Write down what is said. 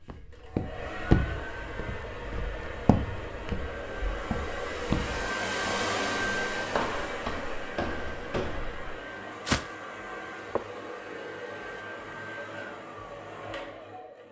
(no speech)